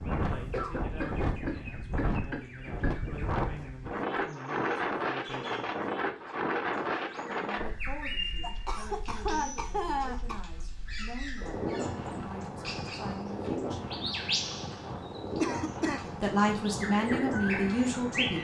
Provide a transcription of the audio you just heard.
Right, take it out with your hands without holding it out, but bringing them up in the forward with you, I would feel deliberately with open eyes, knowing that life was demanding of me the usual tribute